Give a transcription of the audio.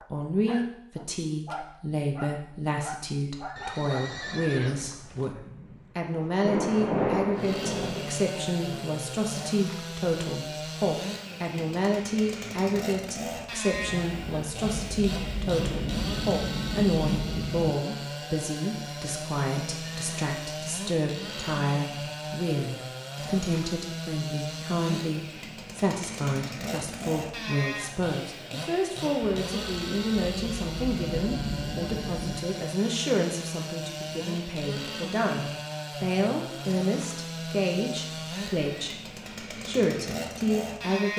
ennui, fatigue, labor, lassitude, toil, weariness, work. Abnormality, aggregate, exception, monstrosity, total, halt. Abnormality, aggregate, exception, monstrosity, total, halt. Annoy, bore, busy, disquiet, distract, disturb, tire, weary. Contented, friendly, kindly, satisfied, trustful, well disposed. The first 4 words agree in denoting something given or deposited as an assurance of something to be given, paid, or done. Bail, earnest, gauge, pledge, surety, aggregate.